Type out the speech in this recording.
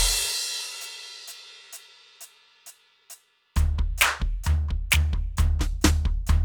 (no speech)